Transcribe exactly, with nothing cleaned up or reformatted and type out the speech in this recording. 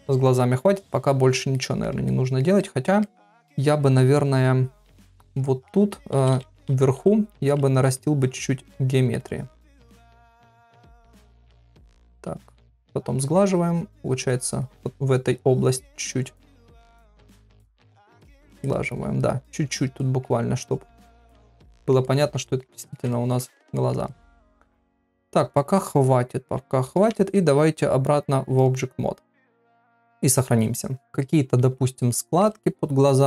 С глазами хватит, пока больше ничего, наверное, не нужно делать. Хотя я бы, наверное, вот тут э, вверху я бы нарастил бы чуть-чуть геометрии. Так, потом сглаживаем. Получается, вот в этой области чуть-чуть. Сглаживаем, да, чуть-чуть тут буквально, чтобы было понятно, что это действительно у нас глаза. Так, пока хватит, пока хватит. И давайте обратно в Object Mode. И сохранимся. Какие-то, допустим, складки под глаза.